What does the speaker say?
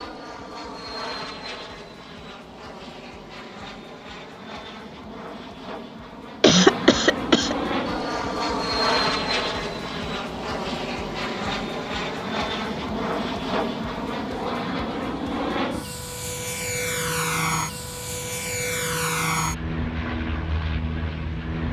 (no speech)